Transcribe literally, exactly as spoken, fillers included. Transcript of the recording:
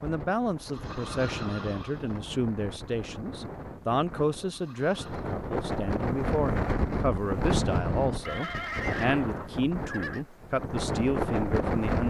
When the balance of the procession had entered and assumed their stations, Don Cosus addressed the couple standing before him, cover of this style also, and with keen tool cut the steel finger from the